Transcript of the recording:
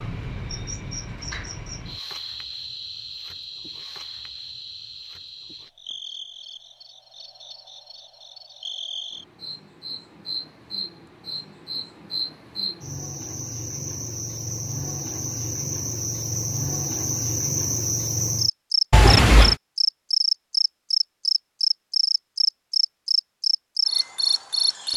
(no speech)